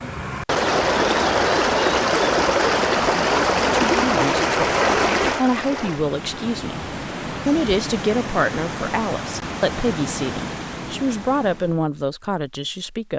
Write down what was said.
And I hope you will excuse me. And it is to get a partner for Alice. Let Peggy see them. She was brought up in one of those cottages you speak of.